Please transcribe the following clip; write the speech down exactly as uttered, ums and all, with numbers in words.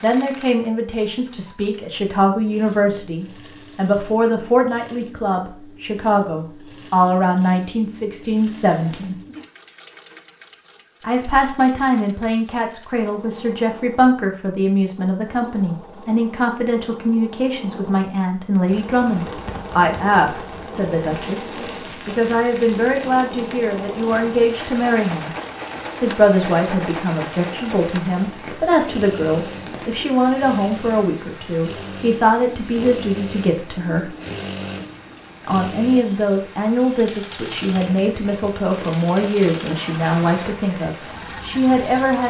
Then there came invitations to speak at Chicago University and before the Fortnightly Club, Chicago, all around nineteen sixteen seventeen. I have passed my time in playing cat's cradle with Sir Geoffrey Bunker for the amusement of the company, and in confidential communications with my aunt and Lady Drummond. I ask, said the Duchess, because I have been very glad to hear that you are engaged to marry him. His brother's wife had become objectionable to him, but as to the girl, if she wanted a home for a week or two, he thought it to be his duty to give it to her. On any of those annual visits which she had made to Mistletoe for more years than she now liked to think of, she had ever had